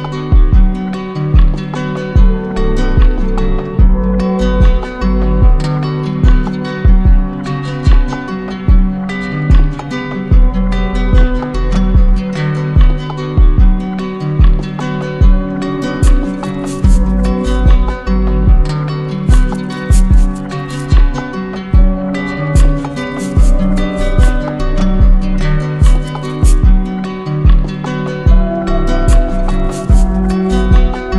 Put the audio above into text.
(no speech)